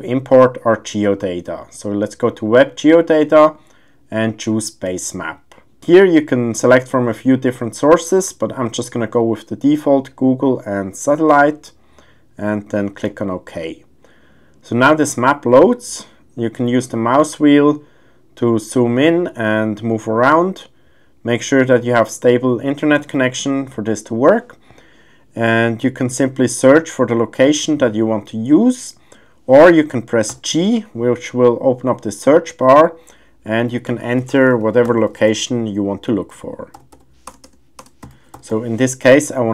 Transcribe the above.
import our geodata. So let's go to Web Geodata and choose Basemap. Here you can select from a few different sources, but I'm just going to go with the default Google and satellite, and then click on OK. So now this map loads. You can use the mouse wheel to zoom in and move around. Make sure that you have stable internet connection for this to work. And you can simply search for the location that you want to use, or you can press G, which will open up the search bar, and you can enter whatever location you want to look for. So in this case, I want